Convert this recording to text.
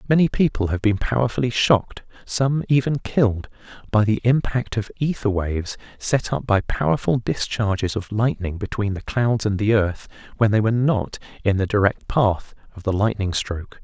Many people have been powerfully shocked, some even killed, by the impact of ether waves set up by powerful discharges of lightning between the clouds and the Earth when they were not in the direct path of the lightning stroke.